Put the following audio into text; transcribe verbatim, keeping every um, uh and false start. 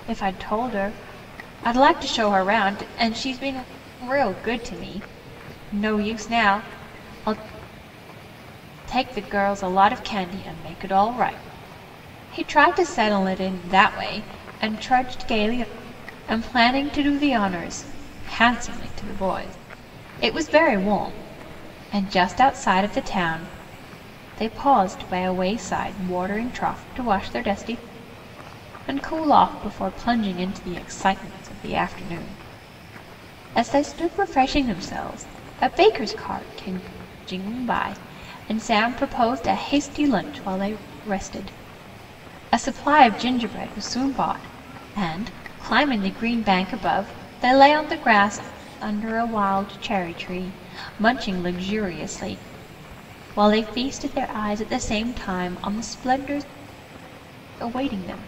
if I'd told her. I'd like to show her around, and she's been real good to me. No use now. I'll take the girls a lot of candy and make it all right." He tried to settle it in that way, and trudged gaily and planning to do the honors handsomely to the boys. It was very warm, and just outside of the town they paused by a wayside watering trough to wash their dusty feet and cool off before plunging into the excitements of the afternoon. As they stood refreshing themselves, a baker's cart came jingling by, and Sam proposed a hasty lunch while they rested. A supply of gingerbread was soon bought, and, climbing the green bank above, they lay on the grass under a wild cherry tree, munching luxuriously, while they feasted their eyes at the same time on the splendors awaiting them